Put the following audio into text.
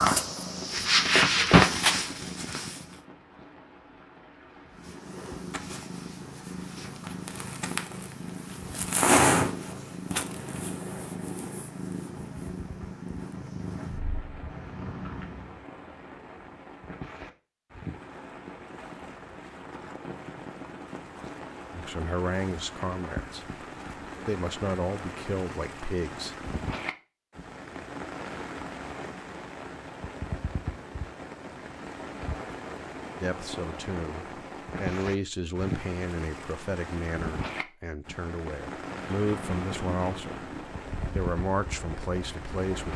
Some harangues comrades. They must not all be killed like pigs. Depths of a tomb, and raised his limp hand in a prophetic manner and turned away. Moved from this one also, they were marched from place to place with